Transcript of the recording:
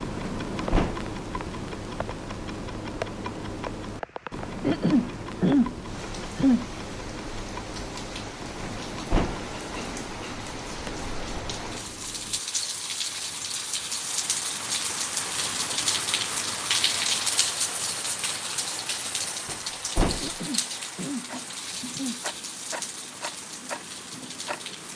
(no speech)